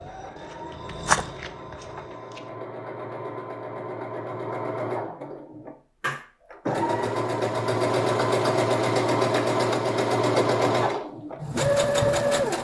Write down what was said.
(no speech)